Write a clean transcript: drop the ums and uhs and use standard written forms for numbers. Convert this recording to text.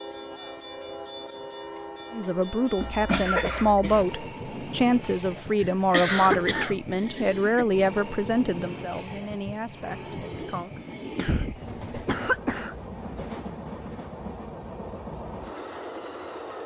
Signs of a brutal captain of a small boat, chances of freedom or of moderate treatment had rarely ever presented themselves in any aspect. Conk.